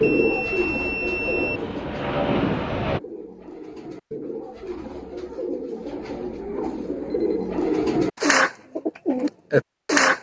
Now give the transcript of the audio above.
(no speech)